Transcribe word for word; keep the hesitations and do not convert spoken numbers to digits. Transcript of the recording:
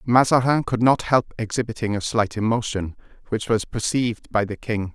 Mazarin could not help exhibiting a slight emotion, which was perceived by the king.